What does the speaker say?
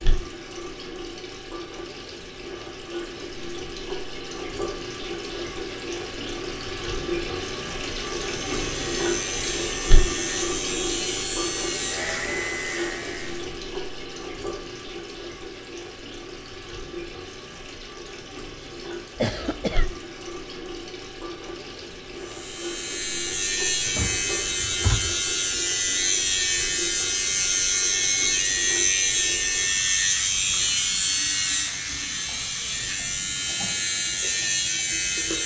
(no speech)